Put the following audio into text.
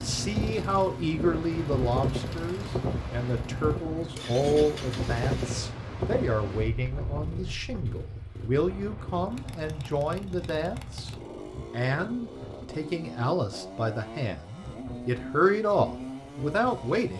See how eagerly the lobsters and the turtles all advance? They are waiting on the shingle. Will you come and join the dance? And, taking Alice by the hand, it hurried off without waiting